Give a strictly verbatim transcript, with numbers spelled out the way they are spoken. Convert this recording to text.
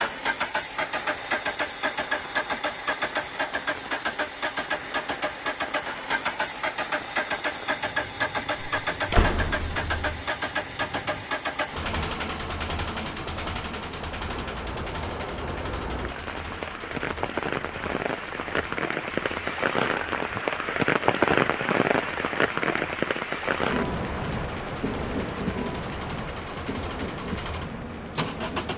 (no speech)